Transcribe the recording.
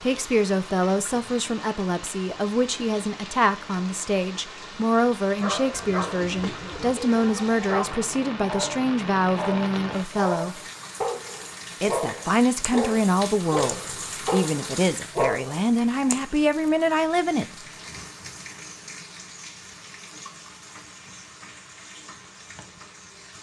Shakespeare's Othello suffers from epilepsy, of which he has an attack on the stage. Moreover, in Shakespeare's version, Desdemona's murder is preceded by the strange vow of the kneeling Othello. It's the finest country in all the world, even if it is a fairyland, and I'm happy every minute I live in it.